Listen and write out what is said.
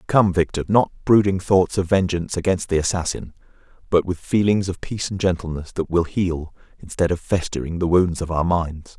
Come, Victor, not brooding thoughts of vengeance against the assassin, but with feelings of peace and gentleness that will heal, instead of festering, the wounds of our minds.